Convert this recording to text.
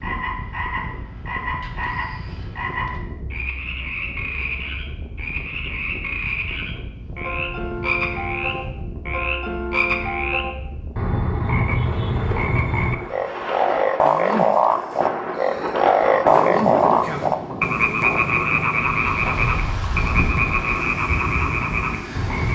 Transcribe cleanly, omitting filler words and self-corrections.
(no speech)